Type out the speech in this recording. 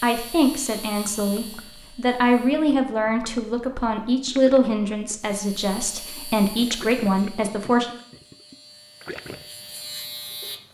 "I think," said Anne slowly, "that I really have learned to look upon each little hindrance as a jest, and each great one as the force."